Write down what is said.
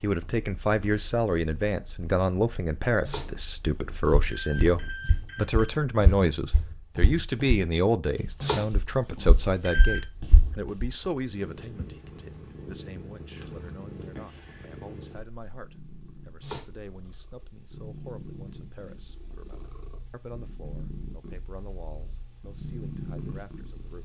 He would have taken 5 years' salary in advance, and gone on loafing in Paris, this stupid, ferocious Indio. But to return to my noises. There used to be, in the old days, the sound of trumpets outside that gate. And it would be so easy of attainment, he continued, the same which, whether knowingly or not, I have always had in my heart, ever since the day when you snubbed me so horribly once in Paris, you remember. Carpet on the floor, no paper on the walls, no ceiling to hide the rafters of the roof.